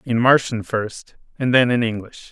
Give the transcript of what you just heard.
in Martian first, and then in English.